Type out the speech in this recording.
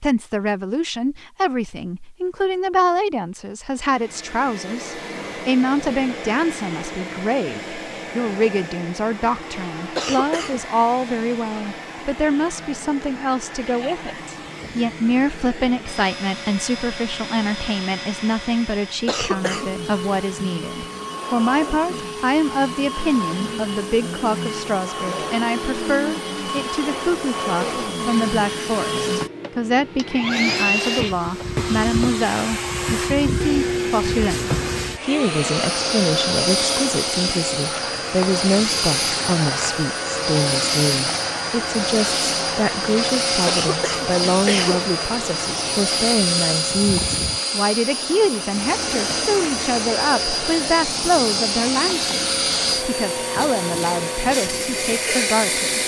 Since the revolution, everything, including the ballet dancers, has had its trousers. A mountebank dancer must be grave. Your rigadoons are doctrine. Love is all very well, but there must be something else to go with it. Yet mere flippant excitement and superficial entertainment is nothing but a cheap counterfeit of what is needed. For my part, I am of the opinion of the big clock of Strasbourg, and I prefer it to the cuckoo clock from the Black Forest. Cosette became, in the eyes of the law, Mademoiselle de Tracy Fauchelevent. Here was an explanation of exquisite simplicity. There was no spot on the sweet, stainless lady. It suggests that gracious providence by long and lovely processes forestalling man's needs. Why did Achilles and Hector fill each other up with vast blows of their lances? Because Helen allowed Paris to take the garter.